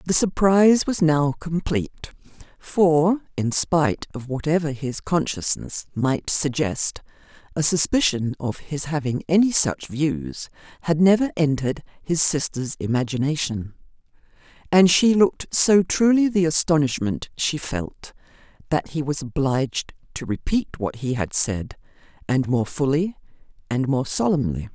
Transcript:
The surprise was now complete, for, in spite of whatever his consciousness might suggest, a suspicion of his having any such views had never entered his sister's imagination, and she looked so truly the astonishment she felt that he was obliged to repeat what he had said, and more fully and more solemnly.